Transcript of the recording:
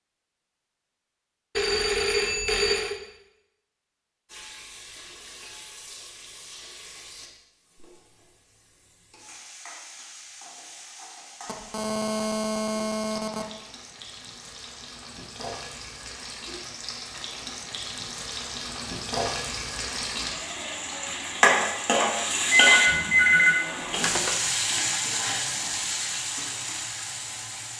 (no speech)